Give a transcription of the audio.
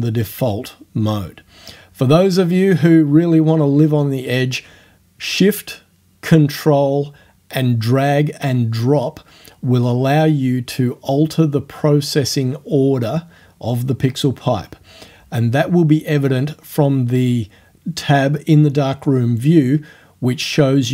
the default mode. For those of you who really want to live on the edge, Shift, Control, and drag and drop will allow you to alter the processing order of the pixel pipe. And that will be evident from the tab in the darkroom view, which shows